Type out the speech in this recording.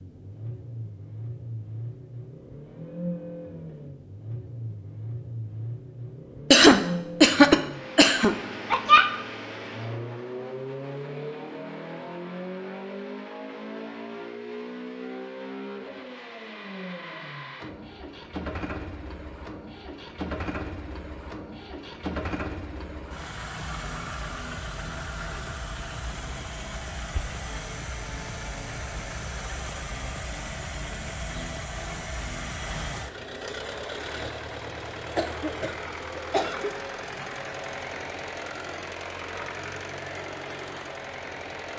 (no speech)